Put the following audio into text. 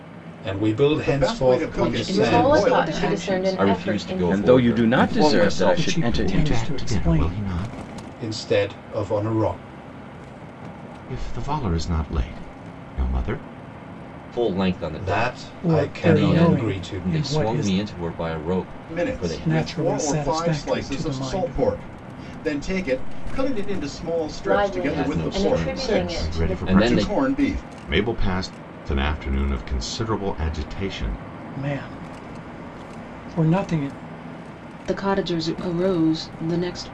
And we build henceforth upon the sand. I refuse to go. And though you do not deserve that I should enter into that, instead of on a rock. If the Valar is not late, your mother? Full length on the deck. That I cannot agree to. They swung me into her by a rope. Minutes. 4 or 5 slices of salt pork. Then take it, cutting it into small strips together with the pork. Ready for breakfast. Corned beef. Mabel passed an afternoon of considerable agitation. Man. For nothing. The cottagers arose the next